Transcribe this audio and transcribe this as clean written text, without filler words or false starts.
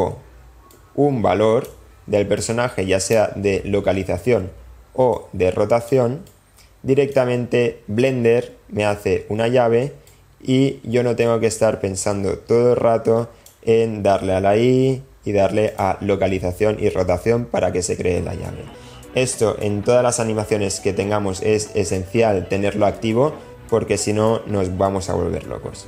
un valor del personaje, ya sea de localización o de rotación, directamente Blender me hace una llave y yo no tengo que estar pensando todo el rato en darle a la I y darle a localización y rotación para que se cree la llave. Esto en todas las animaciones que tengamos es esencial tenerlo activo, porque si no nos vamos a volver locos.